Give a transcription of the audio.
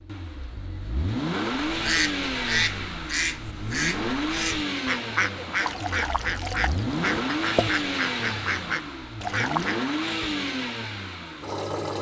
(no speech)